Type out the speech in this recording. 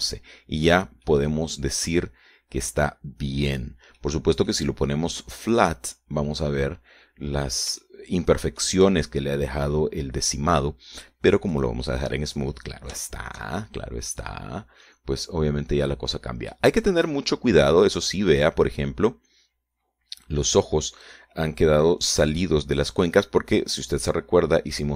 y ya podemos decir que está bien. Por supuesto que si lo ponemos flat, vamos a ver las imperfecciones que le ha dejado el decimado, pero como lo vamos a dejar en smooth, claro está, pues obviamente ya la cosa cambia. Hay que tener mucho cuidado, eso sí, vea, por ejemplo, los ojos han quedado salidos de las cuencas porque, si usted se recuerda, hicimos